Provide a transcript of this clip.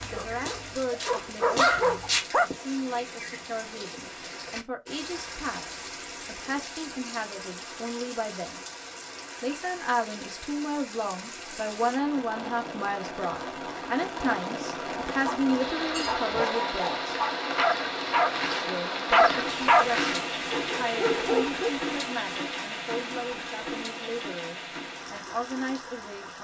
The Iraq-Kurd conflict weakens, seeming like a secure haven, and for ages past, it has been inhabited only by them. Laysan Island is 2 miles long by 1½ miles broad, and at times it has been literally covered with birds. There, desperate sheep wrestlers, hired trained, phlegmatic, and cold-blooded Japanese laborers, and organized a raid